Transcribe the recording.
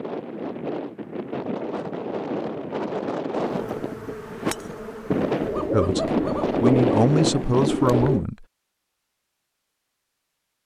We need only suppose for a moment